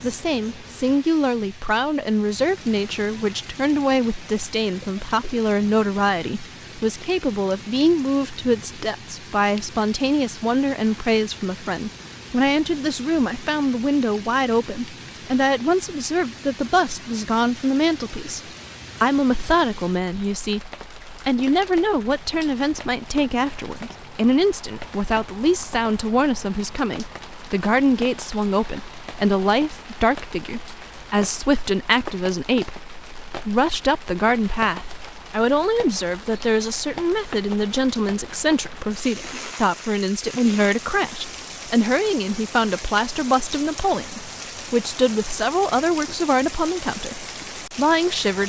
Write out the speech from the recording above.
The same singularly proud and reserved nature which turned away with disdain from popular notoriety was capable of being moved to its depths by spontaneous wonder and praise from a friend. When I entered this room I found the window wide open, and I at once observed that the bust was gone from the mantelpiece. I'm a methodical man, you see, and you never know what turn events might take afterwards. In an instant, without the least sound to warn us of his coming, the garden gate swung open, and a lithe, dark figure, as swift and active as an ape, rushed up the garden path. I would only observe that there is a certain method in the gentleman's eccentric proceedings. He stopped for an instant when he heard a crash, and hurrying in he found a plaster bust of Napoleon, which stood with several other works of art upon the counter, lying shivered